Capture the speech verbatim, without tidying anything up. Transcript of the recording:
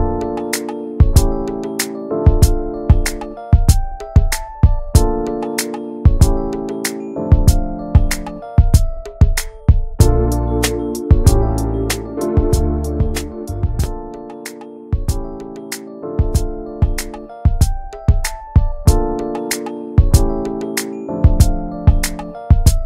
(no speech)